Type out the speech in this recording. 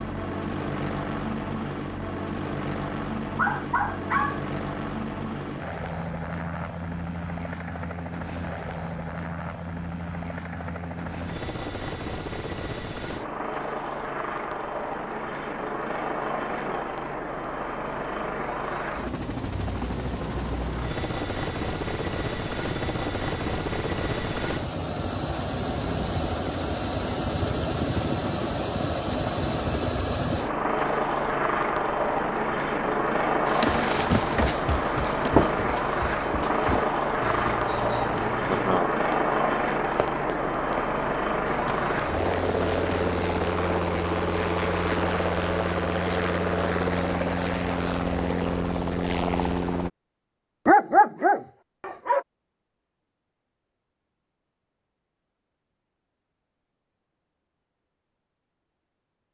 (no speech)